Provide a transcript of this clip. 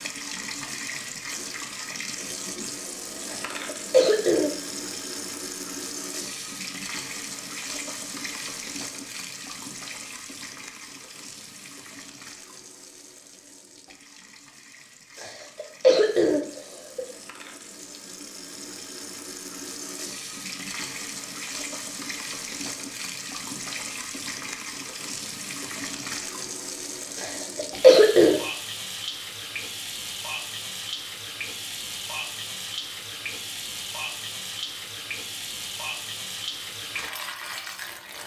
(no speech)